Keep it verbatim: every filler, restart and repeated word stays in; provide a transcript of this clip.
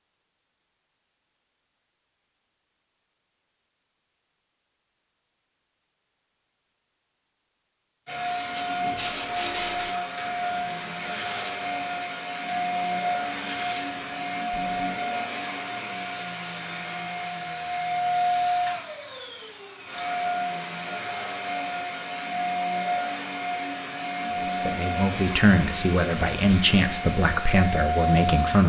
That made Mowgli turn to see whether by any chance the Black Panther were making fun of